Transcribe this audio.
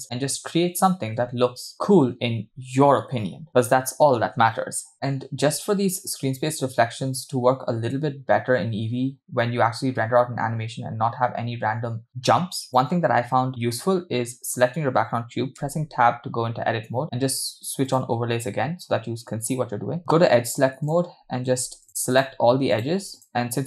and just create something that looks cool in your opinion, because that's all that matters. And just for these screen space reflections to work a little bit better in Eevee when you actually render out an animation and not have any random jumps, one thing that I found useful is selecting your background cube, pressing tab to go into edit mode, and just switch on overlays again so that you can see what you're doing. Go to edge select mode and just select all the edges, and since